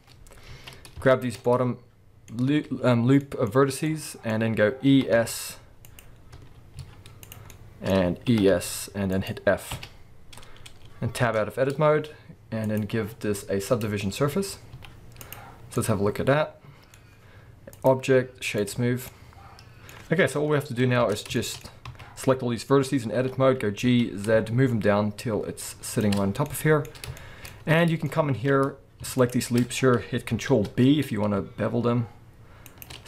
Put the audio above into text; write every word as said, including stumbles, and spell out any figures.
grab these bottom loop, um, loop of vertices and then go E S and E S and then hit F. And tab out of edit mode and then give this a subdivision surface. So let's have a look at that. Object, shade smooth. Okay, so all we have to do now is just select all these vertices in edit mode, go G, Z, move them down till it's sitting right on top of here. And you can come in here, select these loops here, hit control B if you want to bevel them.